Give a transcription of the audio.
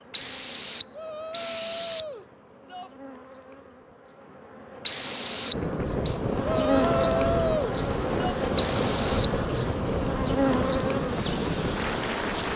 (no speech)